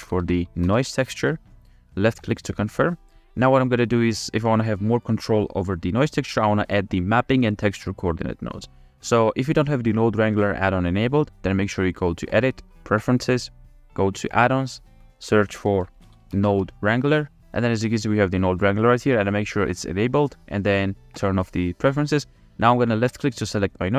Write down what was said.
for the noise texture, left click to confirm. Now what I'm going to do is, if I want to have more control over the noise texture, I want to add the mapping and texture coordinate nodes. So if you don't have the Node Wrangler add-on enabled, then make sure you go to Edit, Preferences, go to Add-ons, search for Node Wrangler, and then as you can see we have the Node Wrangler right here, and I make sure it's enabled, and then turn off the preferences. Now I'm going to left click to select my node